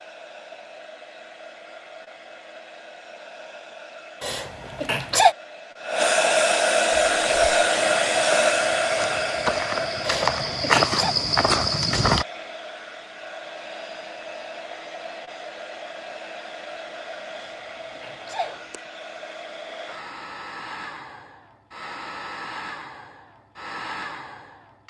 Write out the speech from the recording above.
(no speech)